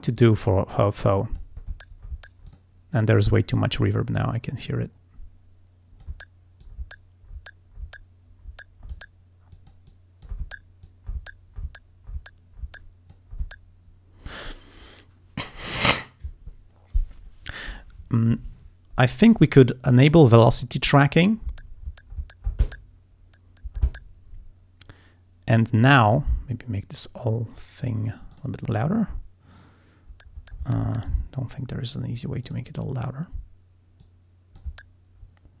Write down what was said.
to do for her foe. And there's way too much reverb now, I can hear it. I think we could enable velocity tracking. And now, maybe make this whole thing a bit louder. Don't think there is an easy way to make it all louder.